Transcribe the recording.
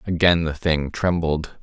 Again the thing trembled.